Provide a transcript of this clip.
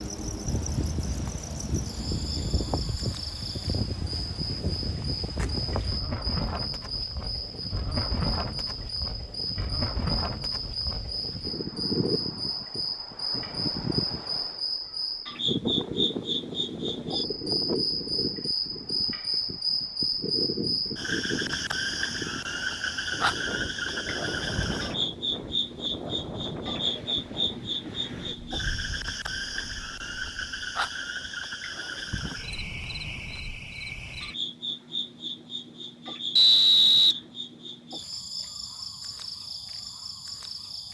(no speech)